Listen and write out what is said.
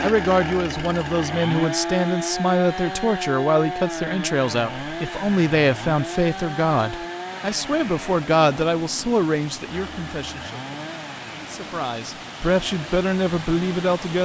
I regard you as one of those men who would stand and smile at their torturer while he cuts their entrails out, if only they have found faith or God. I swear before God that I will so arrange that your confession shall be a surprise. Perhaps you'd better never believe it altogether.